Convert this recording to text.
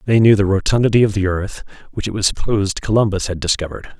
They knew the rotundity of the Earth, which it was supposed Columbus had discovered.